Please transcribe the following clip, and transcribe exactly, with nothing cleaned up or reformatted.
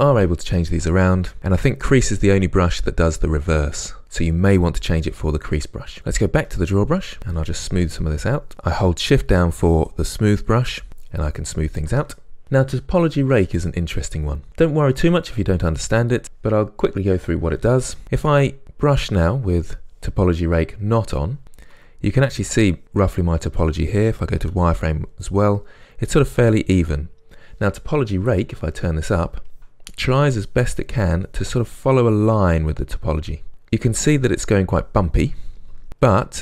are able to change these around, and I think crease is the only brush that does the reverse. So you may want to change it for the crease brush. Let's go back to the draw brush, and I'll just smooth some of this out. I hold shift down for the smooth brush, and I can smooth things out. Now, topology rake is an interesting one. Don't worry too much if you don't understand it, but I'll quickly go through what it does. If I brush now with topology rake not on, you can actually see roughly my topology here. If I go to wireframe as well, it's sort of fairly even. Now, topology rake, if I turn this up, tries as best it can to sort of follow a line with the topology. You can see that it's going quite bumpy, but